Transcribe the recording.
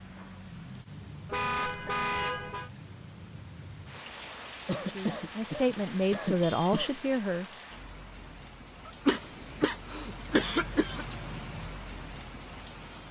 A statement made so that all should hear her.